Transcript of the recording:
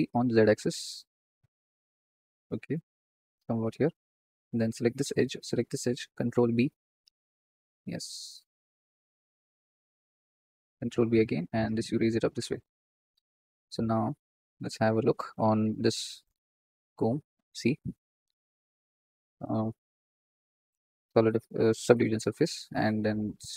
on the z-axis. Okay, somewhat here. And then select this edge, Control B. Yes. Control B again, and this you raise it up this way. So now let's have a look on this comb. See, solid subdivision surface, and then